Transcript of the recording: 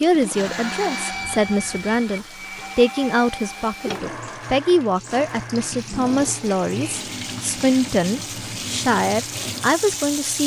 "Here is your address," said Mr. Brandon, taking out his pocketbook. "Peggy Walker at Mr. Thomas Lawrie's, Swinton, Shire. I was going to see